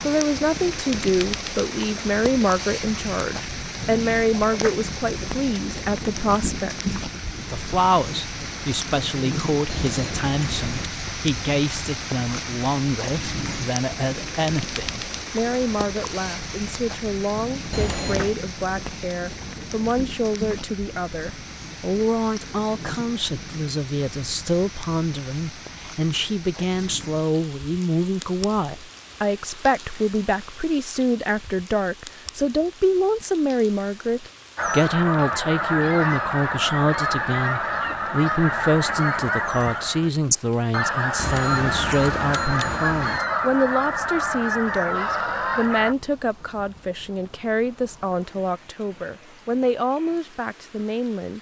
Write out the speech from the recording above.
So there was nothing to do but leave Mary Margaret in charge, and Mary Margaret was quite pleased at the prospect. The flowers especially caught his attention. He gazed at them longer than at anything. Mary Margaret laughed and switched her long, thick braid of black hair from one shoulder to the other. "All right, I'll come," said Lizaveta, still pondering, and she began slowly moving away. "I expect we'll be back pretty soon after dark, so don't be lonesome, Mary Margaret." "Get in, I'll take you all," Mikolka shouted again, leaping first into the cart, seizing the reins, and standing straight up in front. When the lobster season dosed, the men took up cod fishing and carried this on till October. When they all moved back to the mainland,